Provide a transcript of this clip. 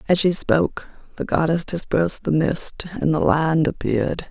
As she spoke, the goddess dispersed the mist, and the land appeared.